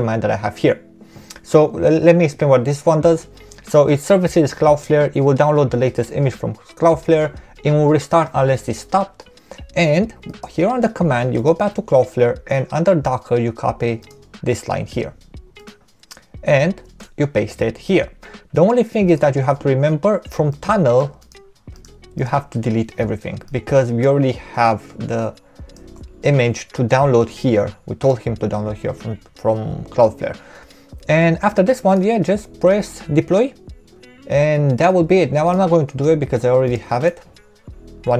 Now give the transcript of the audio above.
command that I have here. So let me explain what this one does. So it services Cloudflare, it will download the latest image from Cloudflare, it will restart unless it's stopped, and here on the command you go back to Cloudflare and under Docker you copy this line here and you paste it here. The only thing is that you have to remember from tunnel you have to delete everything because we already have the image to download here. We told him to download here from Cloudflare. And after this one, yeah, just press deploy and that will be it. Now I'm not going to do it because I already have it running.